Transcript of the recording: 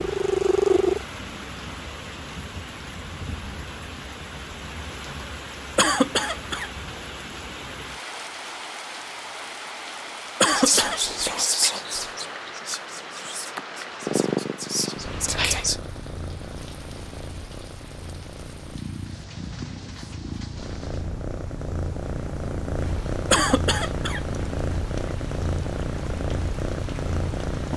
(no speech)